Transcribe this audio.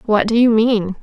What do you mean?